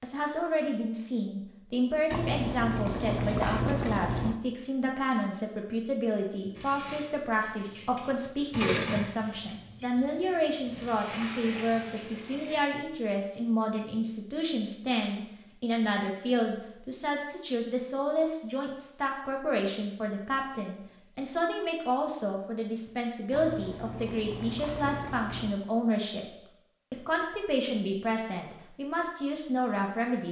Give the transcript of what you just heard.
As has already been seen, the imperative example set by the upper class in fixing the canons of reputability fosters the practice of conspicuous consumption. The ameliorations wrought in favor of the pecuniary interest in modern institutions tend, in another field, to substitute the soulless joint stock corporation for the captain, and so they make also for the dispensability of the great leisure class function of ownership. If constipation be present, we must use no rough remedies